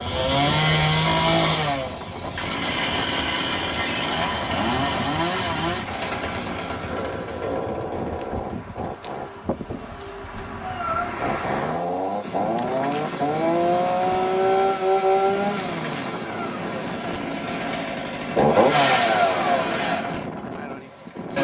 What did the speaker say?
(no speech)